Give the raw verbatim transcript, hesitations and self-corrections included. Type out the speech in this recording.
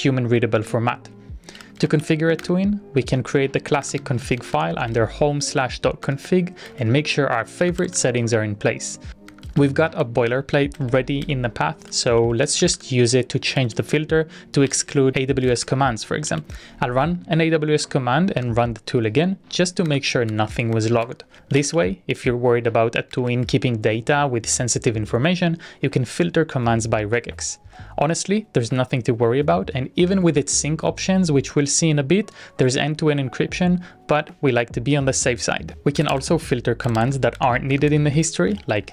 human readable format. To configure a twin, we can create the classic config file under home slash .config and make sure our favorite settings are in place. We've got a boilerplate ready in the path, so let's just use it to change the filter to exclude A W S commands, for example. I'll run an A W S command and run the tool again, just to make sure nothing was logged. This way, if you're worried about a twin keeping data with sensitive information, you can filter commands by regex. Honestly, there's nothing to worry about, and even with its sync options, which we'll see in a bit, there's end-to-end encryption, but we like to be on the safe side. We can also filter commands that aren't needed in the history, like